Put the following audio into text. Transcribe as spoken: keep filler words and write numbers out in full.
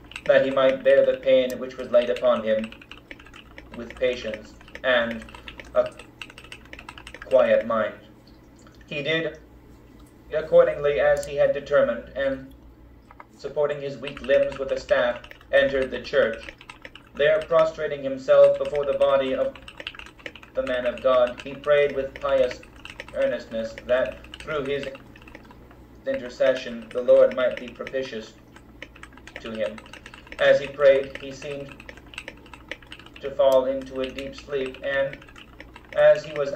that he might bear the pain which was laid upon him with patience and a quiet mind. He did accordingly as he had determined, and, supporting his weak limbs with a staff, entered the church. There, prostrating himself before the body of the man of God, he prayed with pious earnestness that, through his intercession, the Lord might be propitious to him. As he prayed, he seemed to fall into a deep sleep, and as he was